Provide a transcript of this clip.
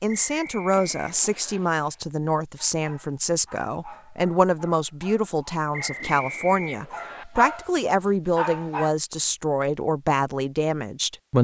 In Santa Rosa, 60 miles to the north of San Francisco, and one of the most beautiful towns of California, practically every building was destroyed or badly damaged.